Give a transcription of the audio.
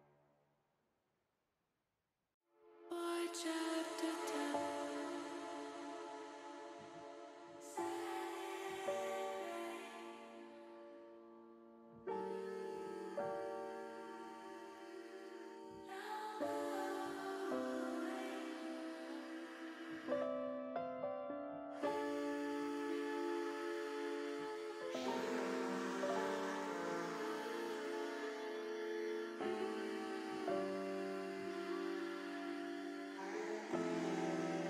(no speech)